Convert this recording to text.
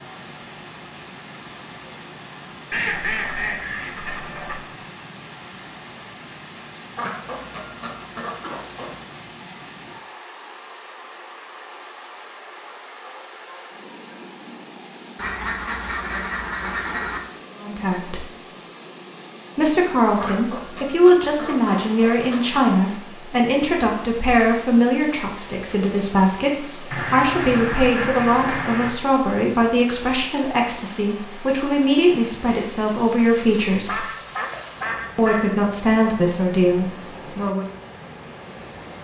Contact. Mr. Carlton, if you will just imagine we are in China, and introduct a pair of familiar chopsticks into this basket, I shall be repaid for the loss of a strawberry by the expression of ecstasy which will immediately spread itself over your features. The boy could not stand this ordeal, nor would